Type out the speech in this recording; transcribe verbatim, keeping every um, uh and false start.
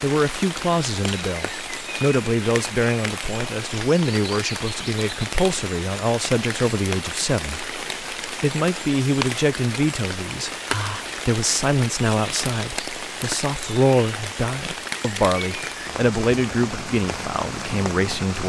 There were a few clauses in the bill, notably those bearing on the point as to when the new worship was to be made compulsory on all subjects over the age of seven. It might be he would object and veto these. Ah, there was silence now outside. The soft roar had died. Of barley, and a belated group of guinea fowl came racing toward